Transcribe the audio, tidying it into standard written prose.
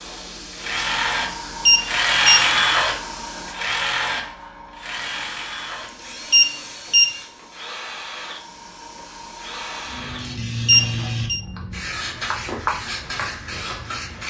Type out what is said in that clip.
(no speech)